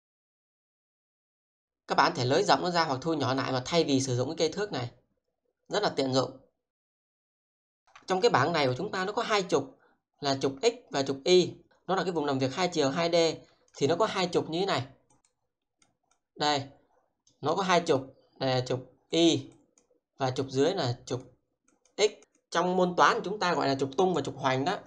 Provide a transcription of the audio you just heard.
Các bạn thể nới rộng nó ra hoặc thu nhỏ lại mà thay vì sử dụng cái cây thước này. Rất là tiện dụng. Trong cái bảng này của chúng ta nó có hai trục là trục X và trục Y. Nó là cái vùng làm việc hai chiều 2D thì nó có hai trục như thế này. Đây, nó có hai trục, đây là trục Y và trục dưới là trục X. Trong môn toán chúng ta gọi là trục tung và trục hoành đó.